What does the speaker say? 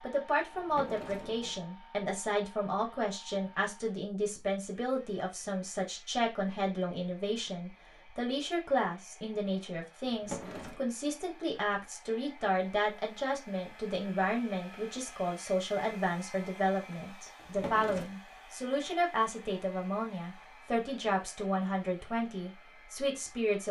But apart from all deprecation, and aside from all question as to the indispensability of some such check on headlong innovation, the leisure class, in the nature of things, consistently acts to retard that adjustment to the environment which is called social advance or development. The following: solution of acetate of ammonia, 30 drops to 120, sweet spirits